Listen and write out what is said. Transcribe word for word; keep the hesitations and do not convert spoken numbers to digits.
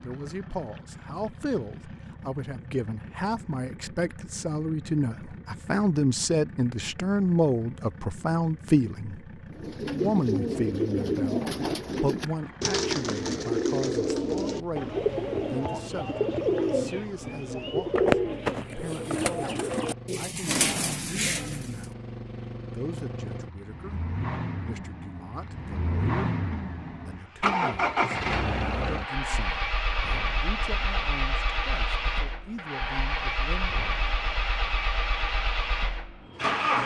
There was a pause. How filled, I would have given half my expected salary to know. I found them set in the stern mold of profound feeling. Womanly feeling, no doubt, but one actuated by causes far greater than the subject, serious as it was, apparently felt. I can see now. Those of Judge Whitaker, Mister Dumont, the lawyer, and the two lawyers, mother and son. I reached up my arms twice before either of them would lend me.